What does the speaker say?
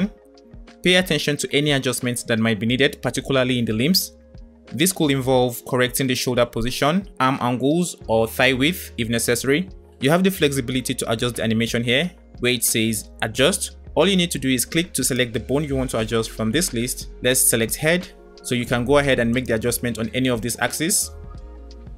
Pay attention to any adjustments that might be needed, particularly in the limbs. This could involve correcting the shoulder position, arm angles, or thigh width if necessary. You have the flexibility to adjust the animation here, where it says adjust. All you need to do is click to select the bone you want to adjust from this list. Let's select head, so you can go ahead and make the adjustment on any of these axes.